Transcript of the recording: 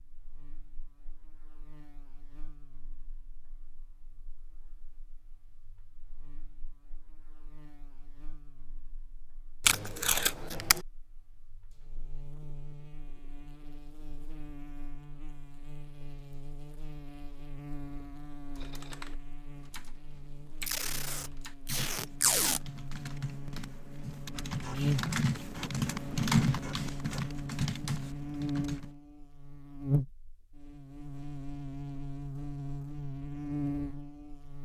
(no speech)